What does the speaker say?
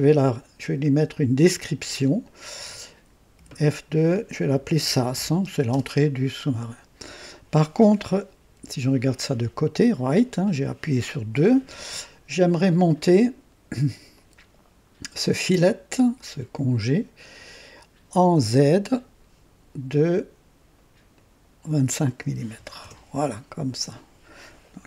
Je vais lui mettre une description. F2, je vais l'appeler SAS, hein, c'est l'entrée du sous-marin. Par contre, si je regarde ça de côté, right, hein, j'ai appuyé sur 2, j'aimerais monter ce filet, ce congé, en Z de 25 mm. Voilà, comme ça.